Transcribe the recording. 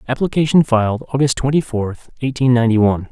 Application filed August 24, 1891.